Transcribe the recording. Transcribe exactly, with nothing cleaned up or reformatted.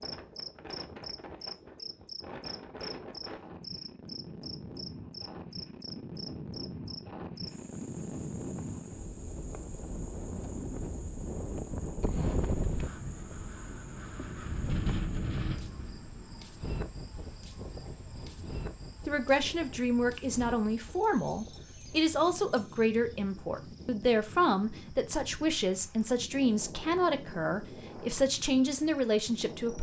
The regression of dream work is not only formal, it is also of greater import. Therefrom, that such wishes and such dreams cannot occur if such changes in the relationship to a